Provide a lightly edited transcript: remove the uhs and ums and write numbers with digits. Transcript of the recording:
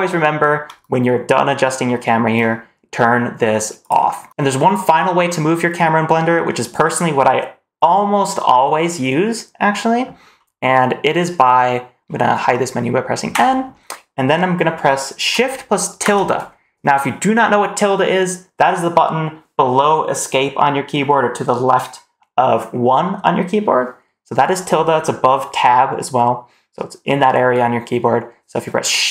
Always remember, when you're done adjusting your camera here, turn this off. And there's one final way to move your camera in Blender, which is personally what I almost always use, actually. And it is by, I'm gonna hide this menu by pressing N, and then I'm gonna press Shift plus tilde. Now, if you do not know what tilde is, that is the button below escape on your keyboard, or to the left of 1 on your keyboard. So that is tilde, it's above tab as well. So it's in that area on your keyboard. So if you press